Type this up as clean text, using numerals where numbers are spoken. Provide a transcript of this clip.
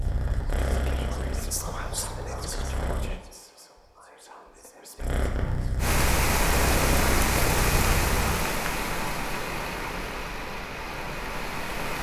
(no speech)